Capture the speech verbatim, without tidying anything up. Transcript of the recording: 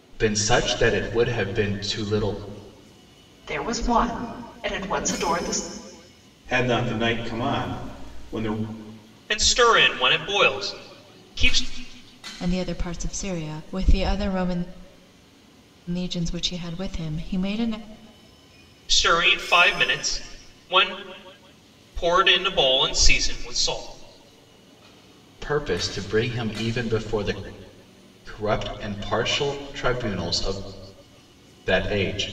been such that it would have been too little. There was one, and had once adored the... Had not the night come on, when there... And stir in when it boils. Keeps... And the other parts of Syria, with the other Roman legions which he had with him, he made an... Stirring five minutes, when poured in a bowl and seasoned with salt. Purpose to bring him even before the corrupt and partial tribunals of that age.